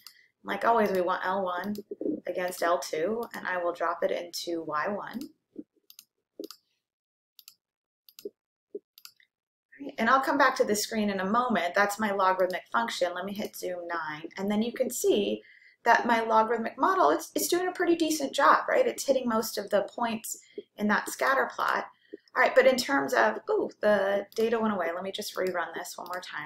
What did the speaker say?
Like always, we want L1 against L2, and I will drop it into Y1. And I'll come back to the screen in a moment. That's my logarithmic function. Let me hit zoom 9. And then you can see that my logarithmic model, it's doing a pretty decent job, right? It's hitting most of the points in that scatter plot. All right, but in terms of, ooh, the data went away. Let me just rerun this one more time.